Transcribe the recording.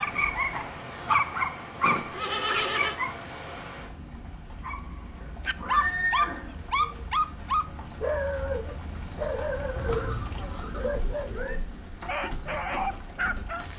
(no speech)